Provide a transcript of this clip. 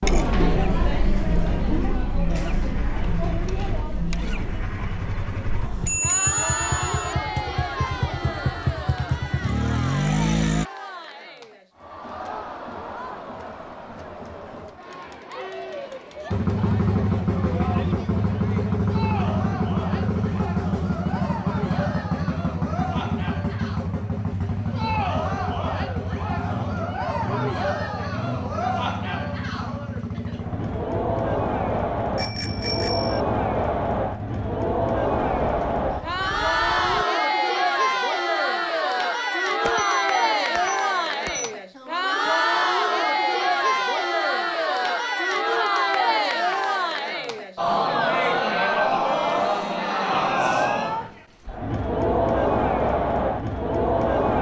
(no speech)